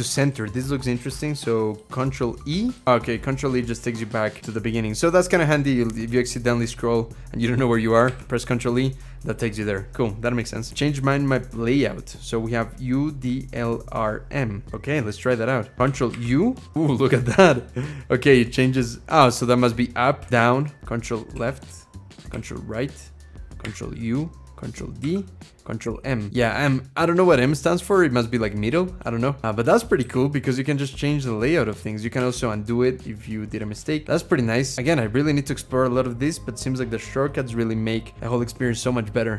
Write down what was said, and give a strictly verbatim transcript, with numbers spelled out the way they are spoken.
center. This looks interesting. So Control E. Okay, Control E just takes you back to the beginning. So that's kind of handy if you accidentally scroll and you don't know where you are. Press Control E. That takes you there. Cool. That makes sense. Change mind map layout. So we have U D L R M. Okay, let's try that out. Control U. Ooh, look at that. Okay, it changes. Oh, so that must be up, down, Control left, Control right, Control U, Control D, Control M. Yeah, M. I don't know what M stands for. It must be like middle. I don't know. Uh, but that's pretty cool because you can just change the layout of things. You can also undo it if you did a mistake. That's pretty nice. Again, I really need to explore a lot of this, but it seems like the shortcuts really make the whole experience so much better.